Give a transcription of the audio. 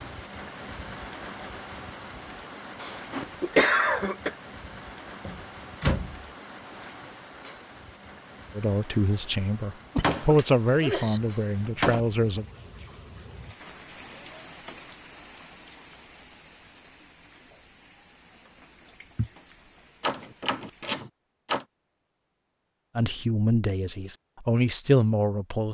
Door to his chamber. Poets are very fond of wearing the trousers of and human deities, only still more repulsive.